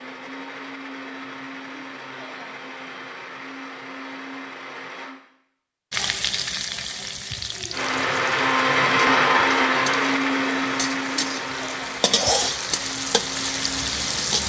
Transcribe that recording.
(no speech)